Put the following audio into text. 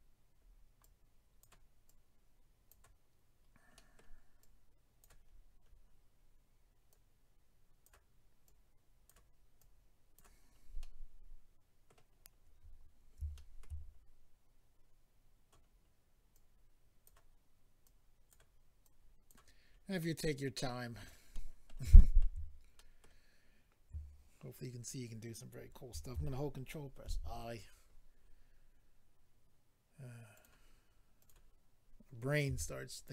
If you take your time. Hopefully you can see you can do some very cool stuff. I'm going to hold control, press I. Brain starts thinking.